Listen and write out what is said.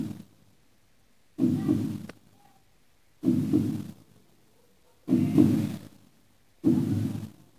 (no speech)